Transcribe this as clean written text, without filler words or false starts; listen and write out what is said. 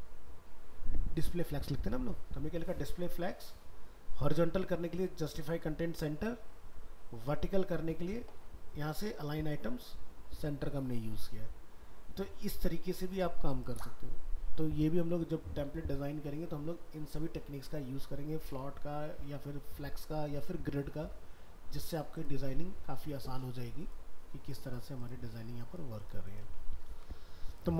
Display flags लिखते हैं ना हम लोग, तो हमने क्या लिखा, डिस्प्ले फ्लैग्स। हॉरिजॉन्टल करने के लिए जस्टिफाई कंटेंट सेंटर, वर्टिकल करने के लिए यहाँ से अलाइन आइटम्स सेंटर का हमने यूज़ किया है। तो इस तरीके से भी आप काम कर सकते हो। तो ये भी हम लोग जब टेम्पलेट डिज़ाइन करेंगे तो हम लोग इन सभी टेक्निक्स का यूज़ करेंगे, फ्लॉट का या फिर फ्लैक्स का या फिर ग्रिड का, जिससे आपकी डिज़ाइनिंग काफ़ी आसान हो जाएगी कि किस तरह से हमारी डिज़ाइनिंग यहाँ पर वर्क कर रही है। तो